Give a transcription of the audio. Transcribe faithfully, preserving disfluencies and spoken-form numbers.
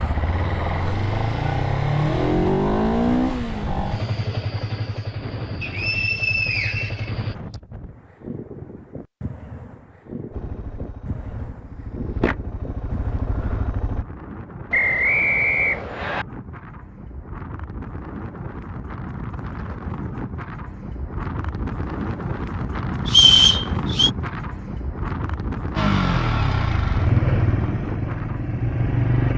(no speech)